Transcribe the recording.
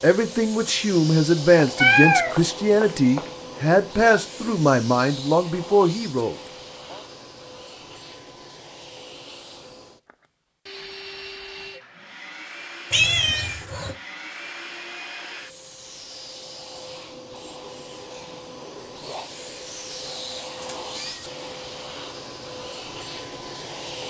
Everything which Hume has advanced against Christianity had passed through my mind long before he wrote.